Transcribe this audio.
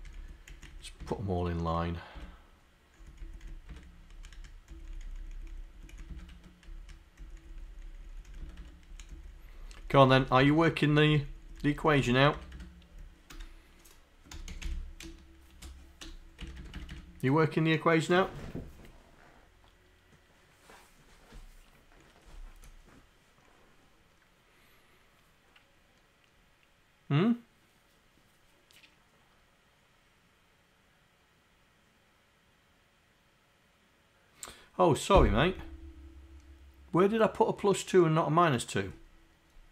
Just put them all in line. Go on then, are you working the equation out? You working the equation out? Oh, sorry, mate. Where did I put a +2 and not a -2?